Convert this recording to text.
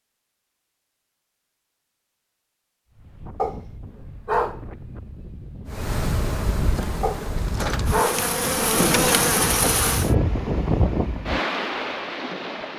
(no speech)